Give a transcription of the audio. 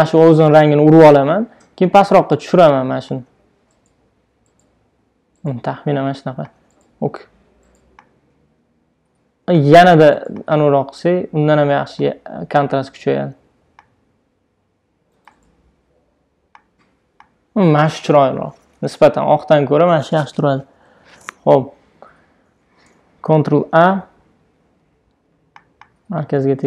shu o'zini rangini urib olaman, keyin pastroqqa tushiraman mana shuni. Taxminan mana shunaqa. Okay. Yanada aniqroq qilsak, undan ham yaxshi kontrast kuchayadi. Mana shu chiroyliroq. Nisbatan oqdan ko'ra mana shu yaxshi turadi. Xo'p. Ctrl A markazga